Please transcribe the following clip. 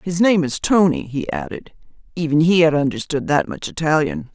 His name is Tony, he added. Even he had understood that much Italian.